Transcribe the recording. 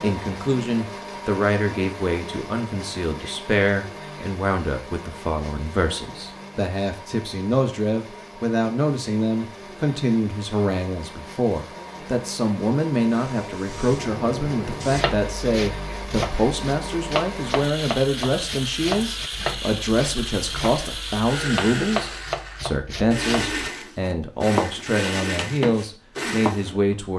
In conclusion, the writer gave way to unconcealed despair and wound up with the following verses. The half-tipsy Nozdrev, without noticing them, continued his harangue as before. That some woman may not have to reproach her husband with the fact that, say, the postmaster's wife is wearing a better dress than she is? A dress which has cost 1,000 rubles? Serkis answers, and almost treading on their heels, made his way toward